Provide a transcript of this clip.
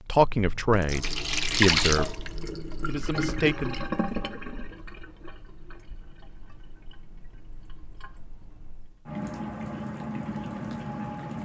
"Talking of trade," he observed, "it is a mistaken..."